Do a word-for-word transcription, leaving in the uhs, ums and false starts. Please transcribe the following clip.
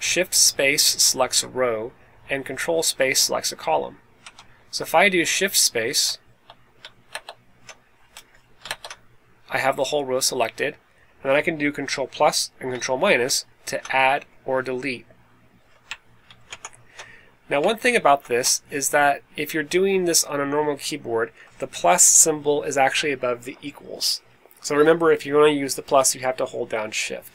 Shift space selects a row, and Control space selects a column. So if I do Shift space, I have the whole row selected, and then I can do Control plus and Control minus to add or delete. Now one thing about this is that if you're doing this on a normal keyboard, the plus symbol is actually above the equals. So remember, if you want to use the plus, you have to hold down Shift.